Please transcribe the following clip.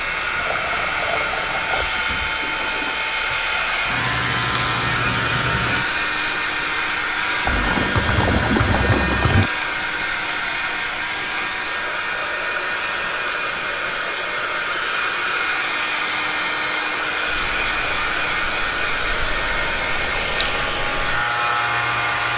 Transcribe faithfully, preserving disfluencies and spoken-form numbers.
(no speech)